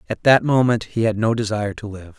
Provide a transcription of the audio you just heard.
At that moment, he had no desire to live.